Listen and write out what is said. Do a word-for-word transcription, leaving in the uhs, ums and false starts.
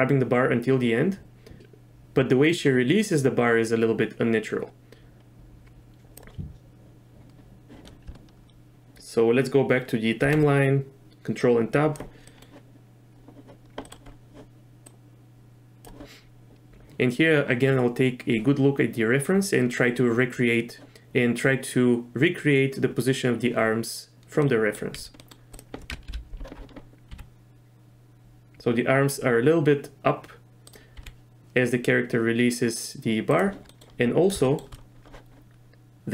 grabbing the bar until the end, but the way she releases the bar is a little bit unnatural. So let's go back to the timeline, Control and Tab. And here again, I'll take a good look at the reference and try to recreate and try to recreate the position of the arms from the reference. So the arms are a little bit up as the character releases the bar, and also